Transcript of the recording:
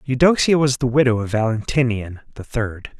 Eudoxia was the widow of Valentinian III.